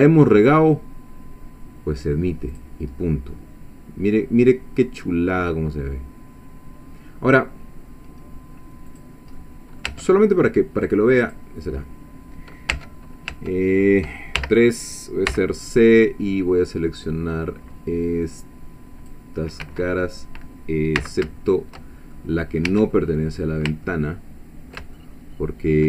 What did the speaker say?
hemos regado, pues se admite y punto. Mire qué chulada como se ve. Ahora, solamente para que lo vea, es acá. 3, voy a hacer C y voy a seleccionar estas caras, excepto la que no pertenece a la ventana, porque